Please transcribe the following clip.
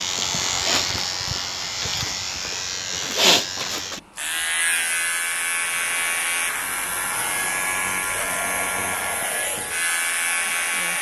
(no speech)